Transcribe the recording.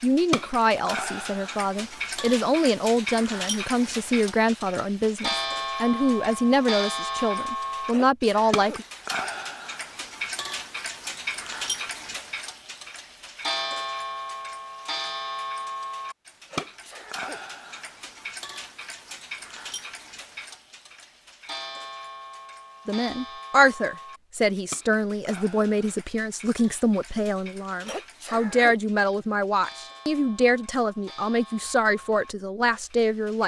"You needn't cry, Elsie," said her father. "It is only an old gentleman who comes to see your grandfather on business, and who, as he never notices children, will not be at all likely." them in. "Arthur," said he sternly, as the boy made his appearance, looking somewhat pale and alarmed, "how dared you meddle with my watch? If you dare to tell of me, I'll make you sorry for it to the last day of your life."